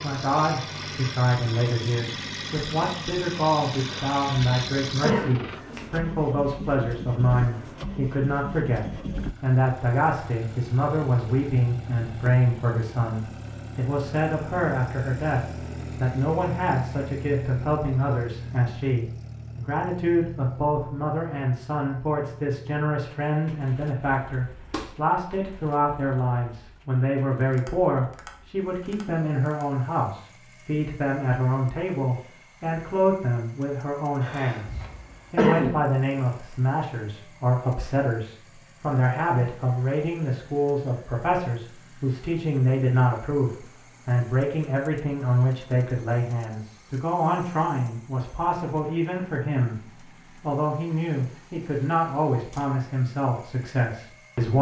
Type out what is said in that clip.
My God, he cried and later here, with what bitter gall didst thou in thy great mercy sprinkle those pleasures of mine? He could not forget, and at Tagaste his mother was weeping and praying for her son. It was said of her after her death that no one had such a gift of helping others as she. The gratitude of both mother and son towards this generous friend and benefactor lasted throughout their lives. When they were very poor, she would keep them in her own house, feed them at her own table, and clothe them with her own hands. They went by the name of smashers or upsetters, from their habit of raiding the schools of professors whose teaching they did not approve, and breaking everything on which they could lay hands. To go on trying was possible even for him, although he knew he could not always promise himself success. His